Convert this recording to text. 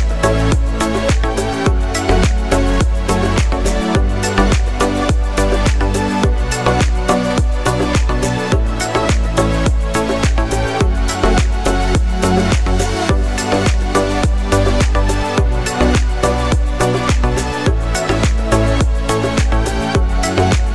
(no speech)